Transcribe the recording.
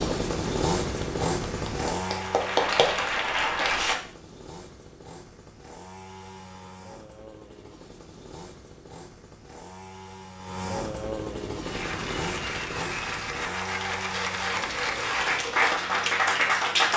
(no speech)